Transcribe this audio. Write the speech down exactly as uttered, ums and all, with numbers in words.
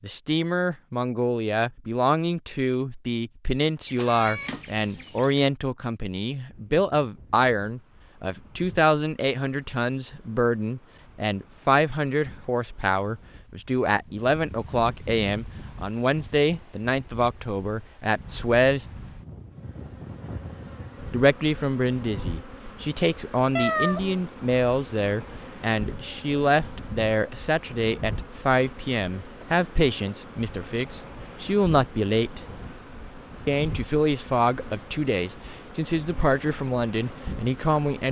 the steamer Mongolia, belonging to the Peninsular and Oriental Company, built of iron, of two thousand eight hundred tons burden and five hundred horsepower, was due at eleven o'clock a.m. on Wednesday, the ninth of October, at Suez, directly from Brindisi. She takes on the Indian mails there, and she left there Saturday at five p.m. Have patience, Mister Fix. She will not be late. Gained to Phileas Fogg of two days since his departure from London, and he calmly